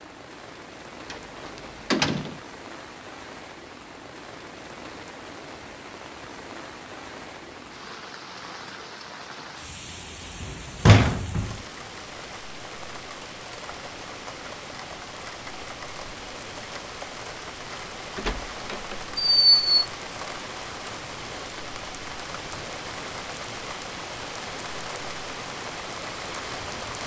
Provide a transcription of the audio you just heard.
(no speech)